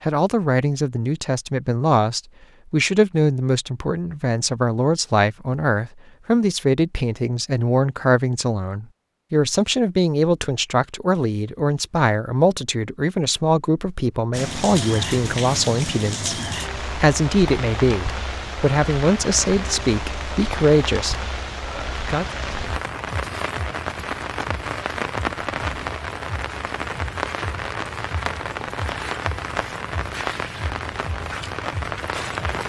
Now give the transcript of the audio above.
Had all the writings of the New Testament been lost, we should have known the most important events of our Lord's life on earth from these faded paintings and worn carvings alone. Your assumption of being able to instruct or lead or inspire a multitude or even a small group of people may appall you as being colossal impudence, as indeed it may be. But having once essayed to speak, be courageous. God